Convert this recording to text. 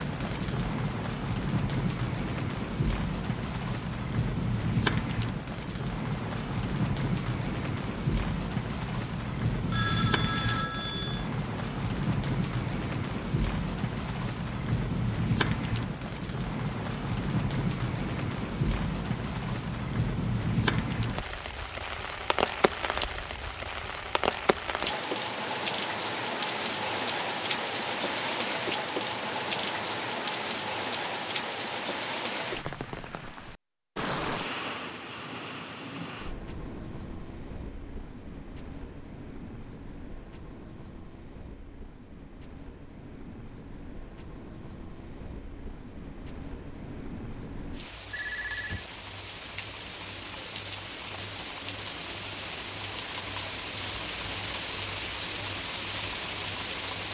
(no speech)